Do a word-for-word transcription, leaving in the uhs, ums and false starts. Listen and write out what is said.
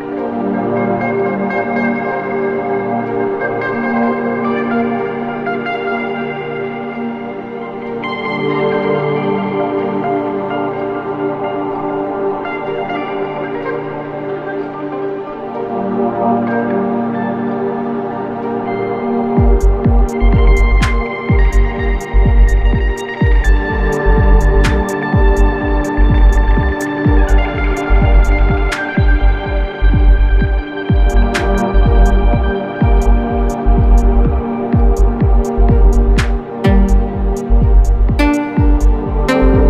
(no speech)